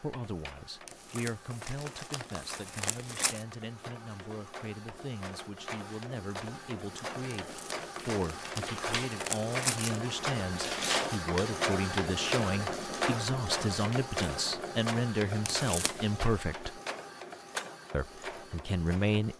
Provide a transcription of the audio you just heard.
or otherwise, we are compelled to confess that God understands an infinite number of creatable things which he will never be able to create. For if he created all that he understands, he would, according to this showing, exhaust his omnipotence and render himself imperfect. And can remain